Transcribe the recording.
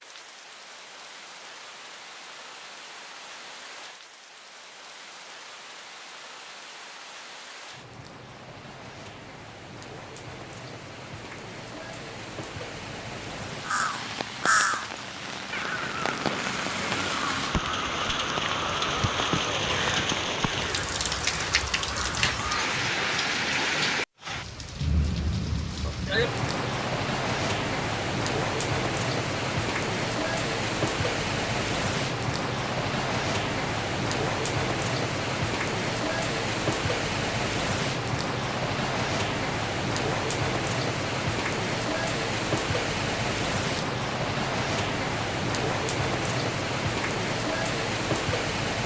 (no speech)